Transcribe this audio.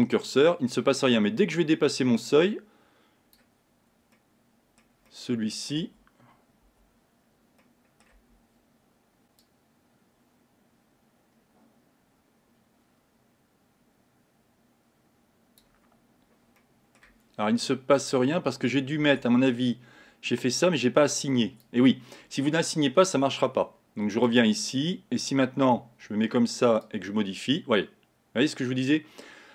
mon curseur, il ne se passe rien. Mais dès que je vais dépasser mon seuil, celui-ci, alors il ne se passe rien parce que j'ai dû mettre, à mon avis, j'ai fait ça mais je n'ai pas assigné. Et oui, si vous n'assignez pas, ça ne marchera pas. Donc je reviens ici, et si maintenant je me mets comme ça et que je modifie, voyez ce que je vous disais?